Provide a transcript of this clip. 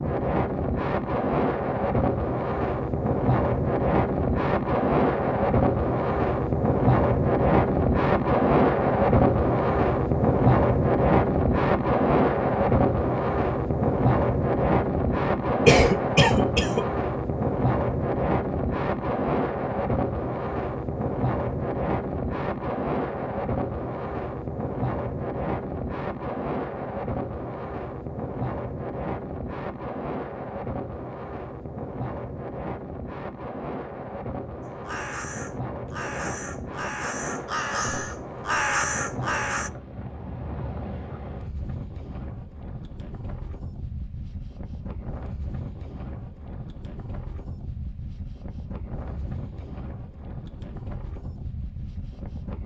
(no speech)